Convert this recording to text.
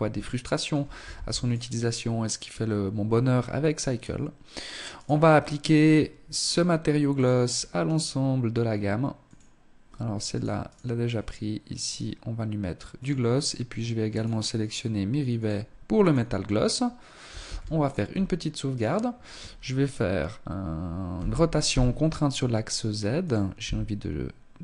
des frustrations à son utilisation et ce qui fait mon bonheur avec Cycle. On va appliquer ce matériau gloss à l'ensemble de la gamme. Alors celle-là l'a déjà pris, ici on va lui mettre du gloss et puis je vais également sélectionner mes rivets pour le metal gloss. On va faire une petite sauvegarde, je vais faire une rotation contrainte sur l'axe Z, j'ai envie de